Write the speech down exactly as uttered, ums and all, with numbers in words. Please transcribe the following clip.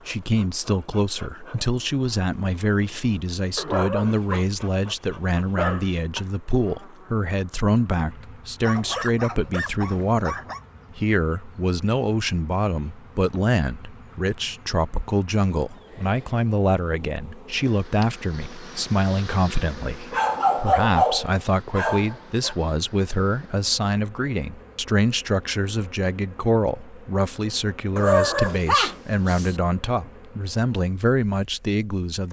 She came still closer, until she was at my very feet as I stood on the raised ledge that ran around the edge of the pool, her head thrown back, staring straight up at me through the water. Here was no ocean bottom, but land, rich tropical jungle. When I climbed the ladder again, she looked after me, smiling confidently. Perhaps, I thought quickly, this was, with her, a sign of greeting. Strange structures of jagged coral, roughly circular as to base and rounded on top, resembling very much the igloos of